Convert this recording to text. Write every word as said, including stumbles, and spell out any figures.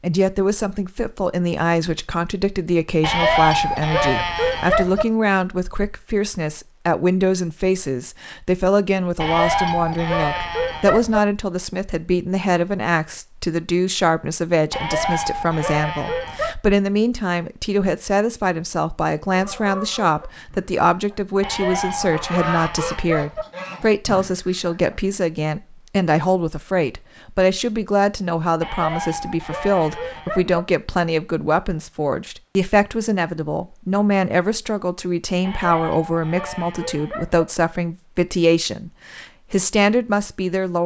and yet there was something fitful in the eyes which contradicted the occasional flash of energy. After looking round with quick fierceness at windows and faces, they fell again with a lost and wandering look. That was not until the smith had beaten the head of an axe to the due sharpness of edge and dismissed it from his anvil. But in the meantime Tito had satisfied himself by a glance round the shop that the object of which he was in search had not disappeared. Fate tells us we shall get Pisa again, and I hold with a freight, but I should be glad to know how the promise is to be fulfilled if we don't get plenty of good weapons forged. The effect was inevitable. No man ever struggled to retain power over a mixed multitude without suffering vitiation. His standard must be their low